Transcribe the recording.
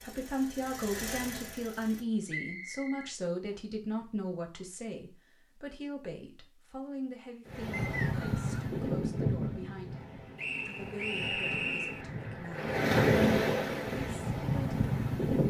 Capitan Tiago began to feel uneasy, so much so that he did not know what to say, but he obeyed, following the heavy feeling of the priest who closed the door behind him. It was a very important visit to make now.